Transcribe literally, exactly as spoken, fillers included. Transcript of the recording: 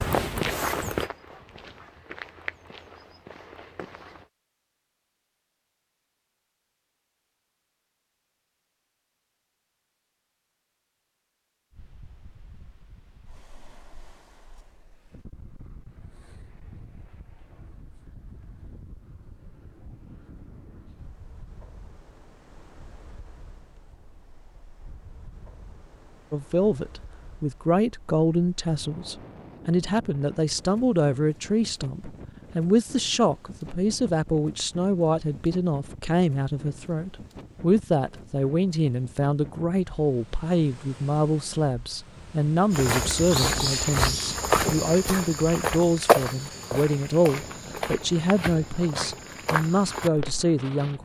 Of velvet with great golden tassels, and it happened that they stumbled over a tree stump, and with the shock the piece of apple which Snow White had bitten off came out of her throat. With that they went in and found a great hall paved with marble slabs, and numbers of servants and attendants, who opened the great doors for them, wedding it all, but she had no peace, and must go to see the young